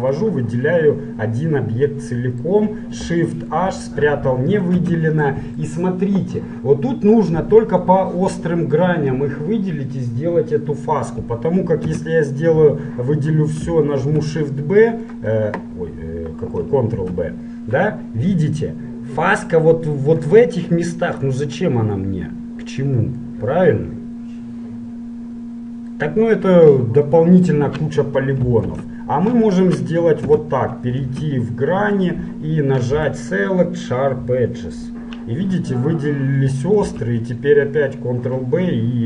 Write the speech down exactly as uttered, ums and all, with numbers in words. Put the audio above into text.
Ввожу, выделяю один объект целиком, Shift-H, спрятал не выделено. И смотрите, вот тут нужно только по острым граням их выделить и сделать эту фаску. Потому как если я сделаю, выделю все, нажму Shift-B, э, ой, э, какой, Ctrl-B, да, видите, фаска вот, вот в этих местах, ну зачем она мне, к чему, правильно? Так, ну это дополнительно куча полигонов. А мы можем сделать вот так, перейти в грани и нажать Select Sharp Edges. И видите, выделились острые, теперь опять Ctrl-B и